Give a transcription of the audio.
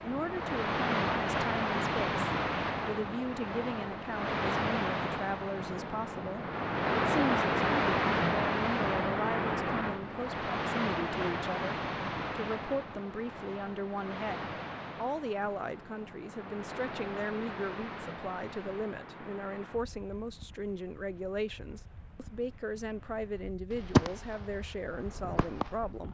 In order to economize time and space, with a view to giving an account of as many of the travelers as possible, it seems expedient, when a number of arrivals come in close proximity to each other, to report them briefly under one head. All the Allied countries have been stretching their meagre wheat supply to the limit, and are enforcing the most stringent regulations. Both bakers and private individuals have their share in solving the problem.